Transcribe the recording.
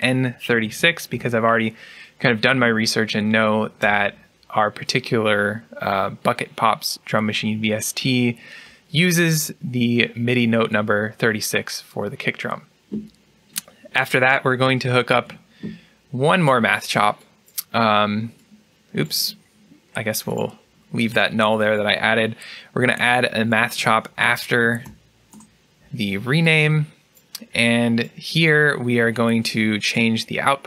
N36 because I've already kind of done my research and know that our particular Bucket Pops drum machine VST uses the MIDI note number 36 for the kick drum. After that, we're going to hook up one more math chop. Oops, I guess we'll leave that null there that I added. We're going to add a math chop after the rename, and here we are going to change the output